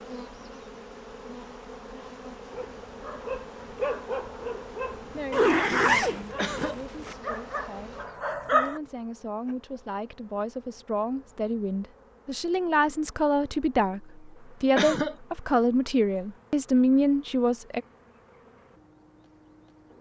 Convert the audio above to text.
Sang a song which was like the voice of a strong, steady wind. The shilling licensed color to be dark, the other of colored material. His dominion she was